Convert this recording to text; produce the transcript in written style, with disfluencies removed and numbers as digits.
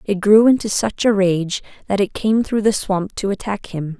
It grew into such a rage that it came through the swamp to attack him.